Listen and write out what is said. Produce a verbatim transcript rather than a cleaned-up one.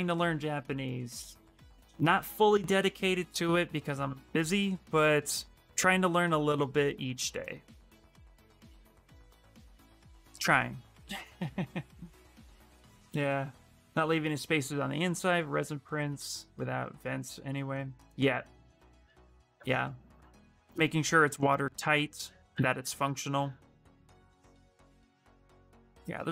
to learn Japanese. Not fully dedicated to it because I'm busy, but trying to learn a little bit each day. Trying. Yeah. Not leaving any spaces on the inside, resin prints without vents anyway. Yet. Yeah. Making sure it's watertight, that it's functional. Yeah, there's